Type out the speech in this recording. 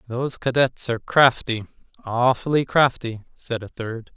"Those cadets are crafty, awfully crafty," said a third.